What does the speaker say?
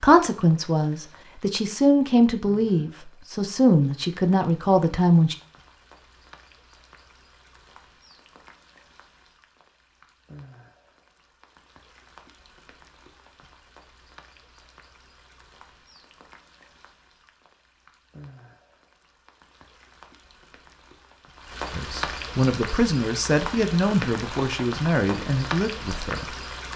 Consequence was that she soon came to believe, so soon that she could not recall the time when she... One of the prisoners said he had known her before she was married and had lived with her.